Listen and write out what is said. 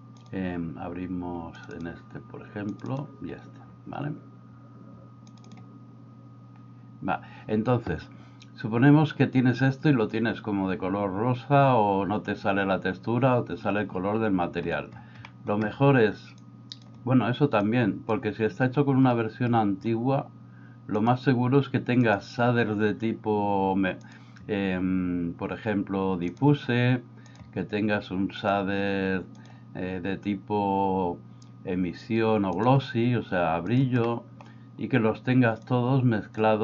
Abrimos en este, por ejemplo, y este, ¿vale? Entonces, suponemos que tienes esto y lo tienes como de color rosa, o no te sale la textura o te sale el color del material. Lo mejor es, bueno, eso también, porque si está hecho con una versión antigua, lo más seguro es que tengas shaders de tipo, por ejemplo, diffuse, que tengas un shader de tipo emisión o glossy, o sea, brillo, y que los tengas todos mezclados